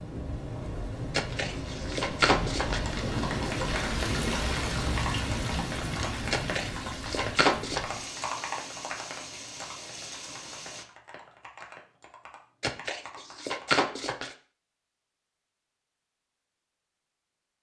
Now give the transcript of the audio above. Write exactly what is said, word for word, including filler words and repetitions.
(no speech)